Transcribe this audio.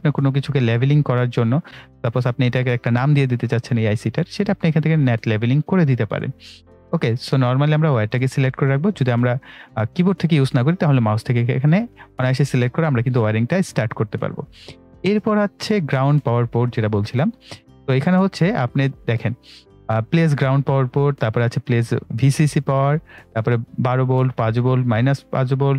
আপনার কোনো কিছুকে লেভেলিং করার জন্য সাপোজ আপনি এটাকে একটা নাম দিয়ে দিতে চাচ্ছেন এই আইসিটার, সেটা আপনি এখান থেকে নেট লেভেলিং করে দিতে পারেন। ওকে, সো নর্মালি আমরা ওয়্যারটাকে সিলেক্ট করে রাখবো। যদি আমরা কিবোর্ড থেকে ইউজ না করি তাহলে মাউস থেকে এখানে অনায়াসে সিলেক্ট করে আমরা কিন্তু ওয়্যারিংটা স্টার্ট করতে পারবো। এরপর হচ্ছে গ্রাউন্ড পাওয়ার পোর্ট, যেটা বলছিলাম। তো এখানে হচ্ছে আপনি দেখেন প্লেস গ্রাউন্ড পাওয়ার পোর্ট, তারপরে আছে প্লেস ভিসিসি পাওয়ার, তারপরে 12 ভোল্ট, 5 ভোল্ট, -5 ভোল্ট,